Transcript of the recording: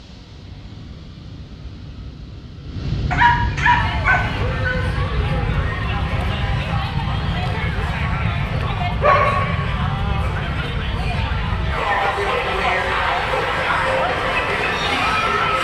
(no speech)